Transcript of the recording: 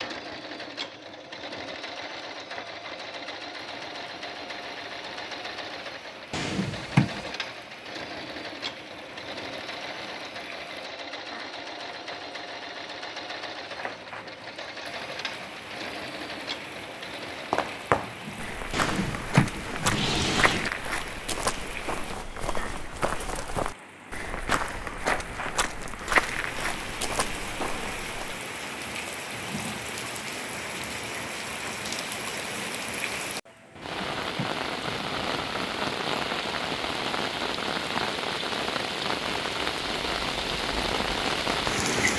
(no speech)